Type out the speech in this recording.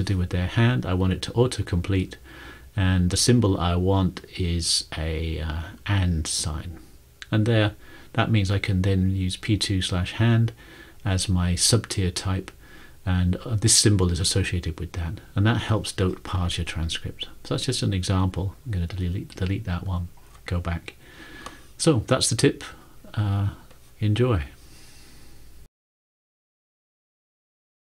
to do with their hand. I want it to autocomplete, and the symbol I want is a and sign. And there, that means I can then use p2/hand as my subtier type, and this symbol is associated with that, and that helps don't parse your transcript. So that's just an example. I'm going to delete that one, go back. So that's the tip. Enjoy.